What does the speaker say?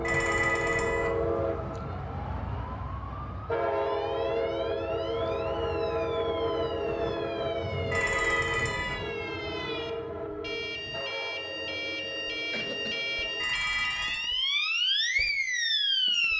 (no speech)